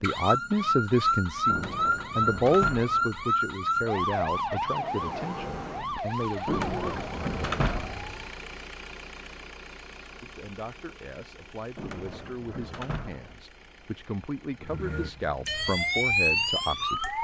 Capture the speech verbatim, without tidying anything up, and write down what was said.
The oddness of this conceit, and the boldness with which it was carried out, attracted attention, and made a good impression. And Doctor S applied the blister with his own hands, which completely covered the scalp from forehead to occiput.